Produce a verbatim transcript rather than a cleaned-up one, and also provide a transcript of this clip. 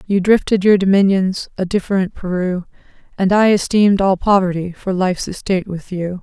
You drifted your dominions, a different Peru, and I esteemed all poverty for life's estate with you.